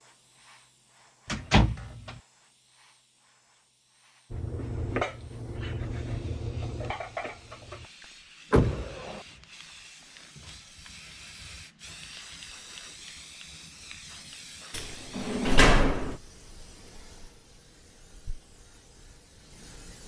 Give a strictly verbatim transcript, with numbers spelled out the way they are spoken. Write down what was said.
(no speech)